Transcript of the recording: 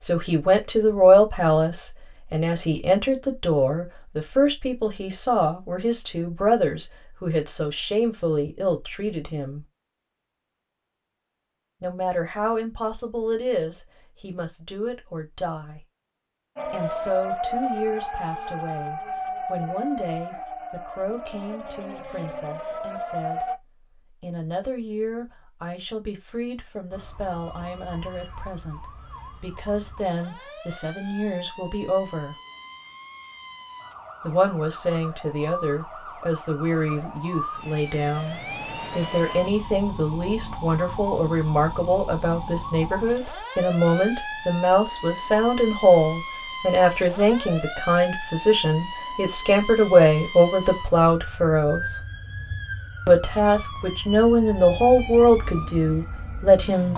So he went to the royal palace, and as he entered the door, the first people he saw were his 2 brothers, who had so shamefully ill-treated him. No matter how impossible it is, he must do it or die. And so 2 years passed away, when one day the crow came to the princess and said, "In another year I shall be freed from the spell I am under at present, because then the 7 years will be over." The one was saying to the other, as the weary youth lay down, "Is there anything the least wonderful or remarkable about this neighborhood?" In a moment the mouse was sound and whole, and after thanking the kind physician, it scampered away over the plowed furrows. A task which no one in the whole world could do led him